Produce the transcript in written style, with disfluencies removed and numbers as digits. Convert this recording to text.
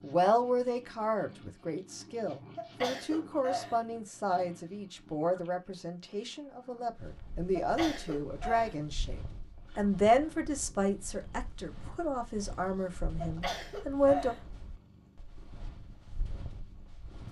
Well were they carved with great skill, for the two corresponding sides of each bore the representation of a leopard, and the other two a dragon's shape. And then for despite Sir Ector put off his armour from him, and went